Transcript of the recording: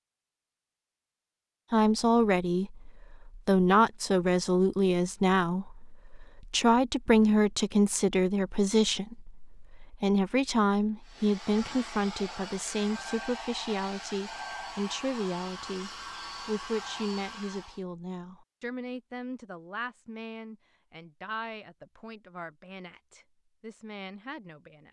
Times already, though not so resolutely as now, tried to bring her to consider their position, and every time he had been confronted by the same superficiality and triviality with which she met his appeal now. Exterminate them to the last man and die at the point of our bayonet. This man had no bayonet.